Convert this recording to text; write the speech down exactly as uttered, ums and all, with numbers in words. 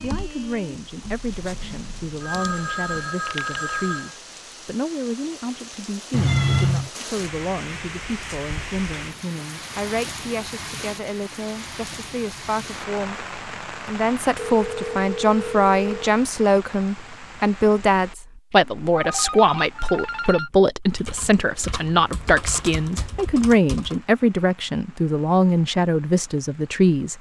The eye could range in every direction through the long and shadowed vistas of the trees, but nowhere was any object to be seen that did not properly belong to the peaceful and slumbering Cunings. I raked the ashes together a little, just to see a spark of warmth, and then set forth to find John Fry, Jem Slocum, and Bill Dadds. By the Lord, a squaw might pull, put a bullet into the center of such a knot of dark skins. I could range in every direction through the long and shadowed vistas of the trees,